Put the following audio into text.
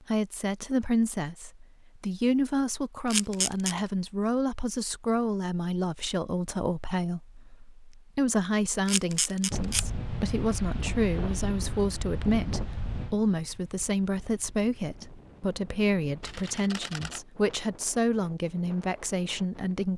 I had said to the princess, "The universe will crumble and the heavens roll up as a scroll ere my love shall alter or pale." It was a high-sounding sentence, but it was not true, as I was forced to admit, almost with the same breath that spoke it. Put a period to pretensions, which had so long given him vexation and